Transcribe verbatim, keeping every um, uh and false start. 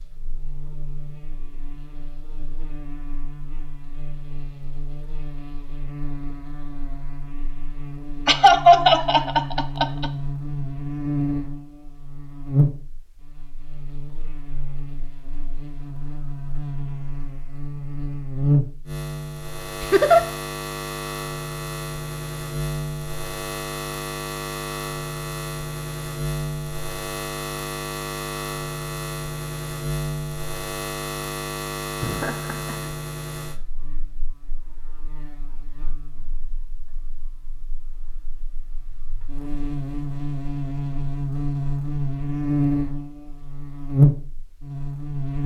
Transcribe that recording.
(no speech)